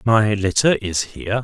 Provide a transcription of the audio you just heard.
My letter is here.